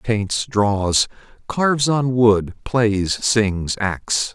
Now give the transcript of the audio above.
paints, draws, carves on wood, plays, sings, acts.